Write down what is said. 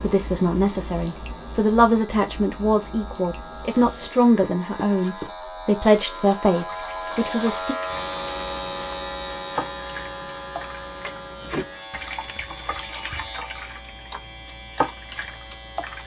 But this was not necessary, for the lover's attachment was equal, if not stronger than her own. They pledged their faith, which was a steep...